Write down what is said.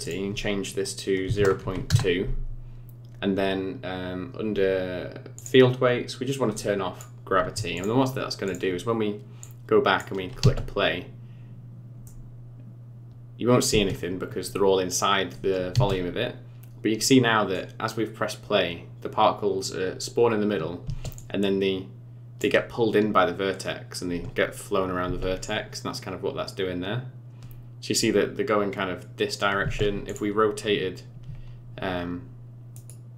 and change this to 0.2, and then under field weights we just want to turn off gravity, and then what that's going to do is when we go back and we click play, you won't see anything because they're all inside the volume of it, but you can see now that as we've pressed play, the particles spawn in the middle, and then they get pulled in by the vertex and they get flown around the vertex, and that's kind of what that's doing there. So you see that they're going kind of this direction. If we rotated